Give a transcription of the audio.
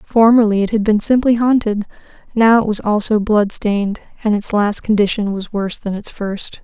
Formerly it had been simply haunted. Now it was also blood-stained, and its last condition was worse than its first.